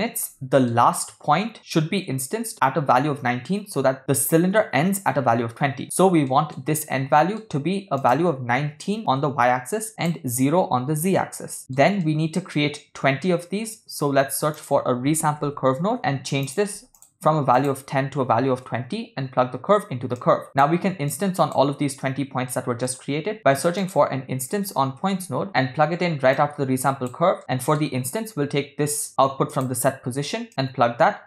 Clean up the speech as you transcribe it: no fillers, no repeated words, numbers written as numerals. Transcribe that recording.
the last point should be instanced at a value of 19 so that the cylinder ends at a value of 20. So we want this end value to be a value of 19 on the y-axis and 0 on the z-axis. Then we need to create 20 of these. So let's search for a resample curve node and change this from a value of 10 to a value of 20 and plug the curve into the curve. Now we can instance on all of these 20 points that were just created by searching for an instance on points node and plug it in right after the resample curve. And for the instance, we'll take this output from the set position and plug that